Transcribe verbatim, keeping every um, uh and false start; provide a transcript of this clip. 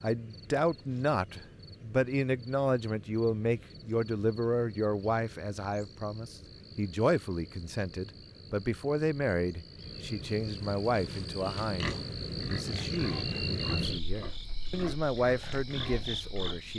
I doubt not, but in acknowledgment you will make your deliverer your wife as I have promised. He joyfully consented, but before they married, she changed my wife into a hind. This is she, you see here. As soon as my wife heard me give this order, she